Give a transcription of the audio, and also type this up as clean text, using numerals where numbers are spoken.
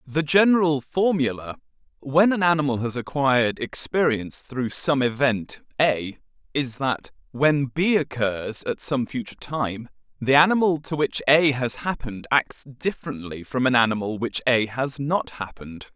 The general formula: when an animal has acquired experience through some event A, is that when B occurs at some future time, the animal to which A has happened acts differently from an animal which A has not happened.